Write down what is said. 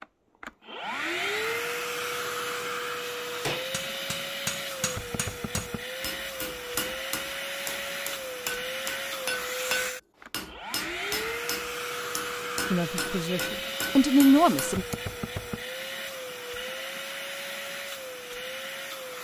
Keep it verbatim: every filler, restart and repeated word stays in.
Position. And an enormous